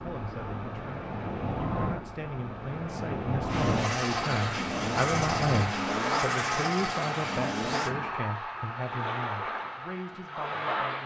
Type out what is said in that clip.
Hello, said the Hitchman. If you are not standing in plain sight in this hole when I return, I will not land, but will kill you till I get back to the bear's camp and have him hanged, raised his body above